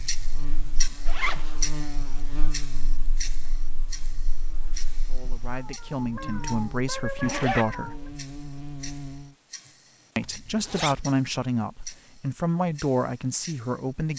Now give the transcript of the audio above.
Nicole arrived at Kilmington to embrace her future daughter. Just about when I'm shutting up, and from my door I can see her open the